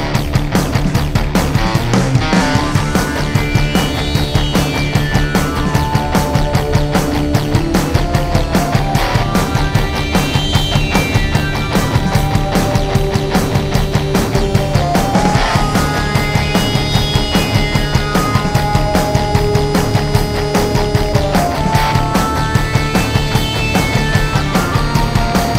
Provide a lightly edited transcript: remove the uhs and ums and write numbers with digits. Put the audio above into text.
(no speech)